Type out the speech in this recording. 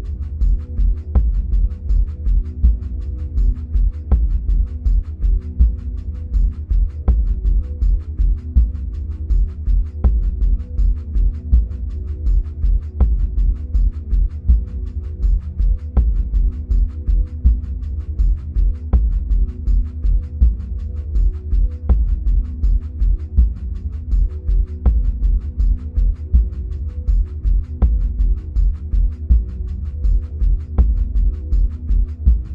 (no speech)